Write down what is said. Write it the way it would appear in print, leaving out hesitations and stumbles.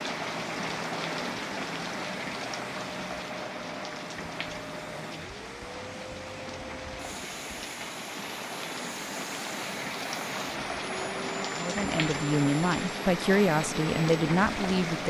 End of the Union line by curiosity, and they did not believe that